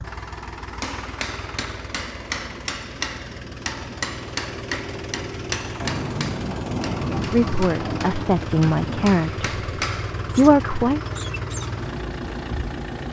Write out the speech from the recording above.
Report affecting my character. You are quite